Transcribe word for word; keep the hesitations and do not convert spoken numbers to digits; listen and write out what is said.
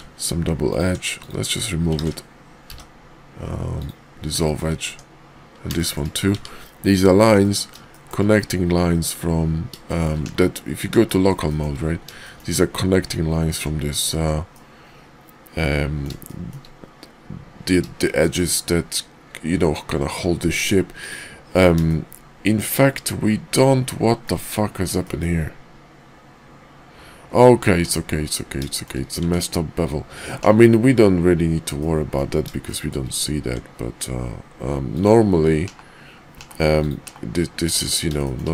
some double edge. Let's just remove it. Um, dissolve edge, and this one too. These are lines, connecting lines from um, that. If you go to local mode, right? These are connecting lines from this. Uh, um, the the edges that you know gonna hold the ship. Um, in fact, we don't. What the fuck is up in here? Okay, it's okay, it's okay, it's okay. It's a messed up bevel. I mean, we don't really need to worry about that because we don't see that. But uh, um, normally, um, this, this is, you know, not